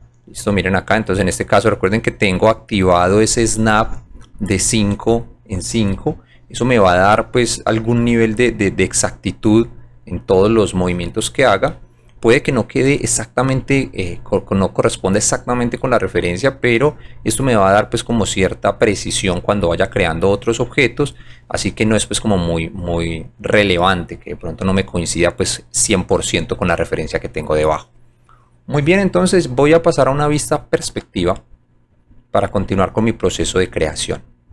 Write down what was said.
Listo, miren acá. Entonces en este caso recuerden que tengo activado ese snap de 5 en 5. Eso me va a dar pues algún nivel de exactitud en todos los movimientos que haga. Puede que no quede exactamente, no corresponda exactamente con la referencia, pero esto me va a dar pues como cierta precisión cuando vaya creando otros objetos, así que no es pues como muy relevante que de pronto no me coincida pues 100% con la referencia que tengo debajo. Muy bien, entonces voy a pasar a una vista perspectiva para continuar con mi proceso de creación.